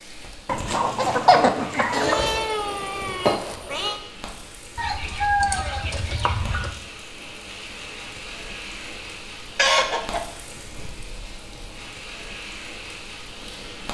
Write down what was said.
(no speech)